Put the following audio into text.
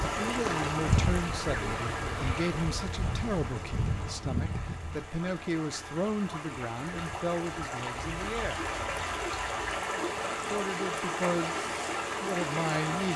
Brother returned suddenly and gave him such a terrible kick in the stomach that Pinocchio was thrown to the ground and fell with his legs in the air. I ordered it because one of my nieces